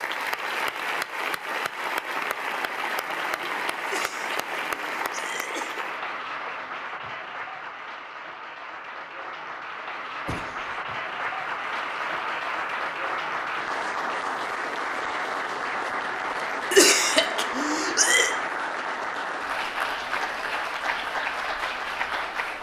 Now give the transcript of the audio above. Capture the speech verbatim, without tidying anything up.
(no speech)